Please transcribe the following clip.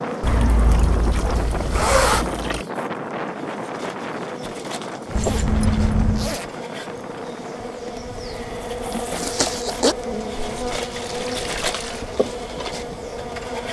(no speech)